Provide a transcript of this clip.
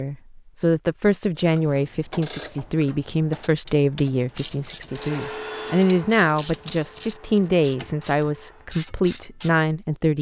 so that the 1st of January 1563 became the first day of the year 1563. And it is now but just 15 days since I was complete 9 and 30